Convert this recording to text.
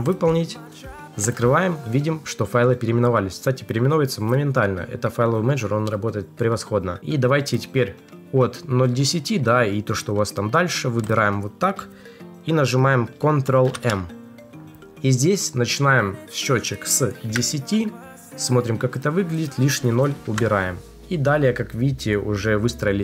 Выполнить. Закрываем, видим, что файлы переименовались. Кстати, переименовывается моментально. Это файловый менеджер, он работает превосходно. И давайте теперь от 0.10, да, и то, что у вас там дальше, выбираем вот так. И нажимаем Ctrl-M. И здесь начинаем счетчик с 10. Смотрим, как это выглядит. Лишний 0 убираем. И далее, как видите, уже выстроили